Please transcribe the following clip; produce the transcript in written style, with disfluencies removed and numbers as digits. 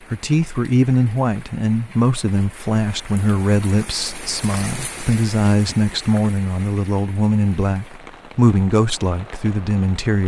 Her teeth were even and white, and most of them flashed when her red lips smiled. Opened his eyes next morning on the little old woman in black, moving ghost-like through the dim interior